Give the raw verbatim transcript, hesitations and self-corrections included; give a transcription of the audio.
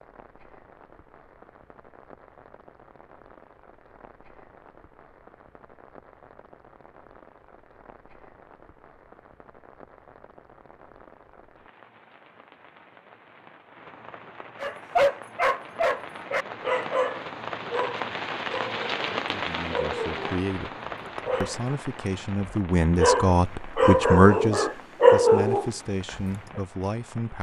Personification of the wind as God, which merges this manifestation of life and power